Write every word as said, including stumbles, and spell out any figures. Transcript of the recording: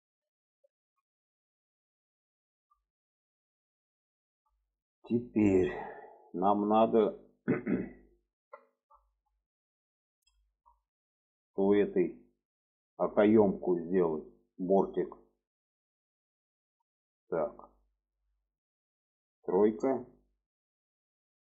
Теперь нам надо у этой окоемку сделать бортик. Так, тройка.